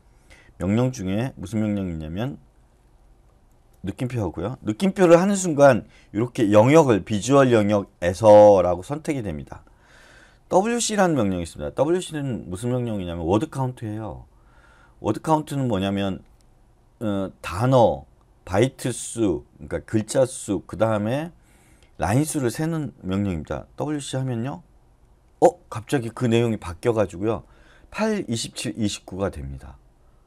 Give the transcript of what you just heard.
명령 중에 무슨 명령이 있냐면 느낌표 하고요. 느낌표를 하는 순간 이렇게 영역을 비주얼 영역에서 라고 선택이 됩니다. WC라는 명령이 있습니다. WC는 무슨 명령이냐면 워드 카운트예요. 워드 카운트는 뭐냐면 단어, 바이트 수, 그러니까 글자 수, 그 다음에 라인 수를 세는 명령입니다. WC 하면요. 갑자기 그 내용이 바뀌어 가지고요. 8, 27, 29가 됩니다.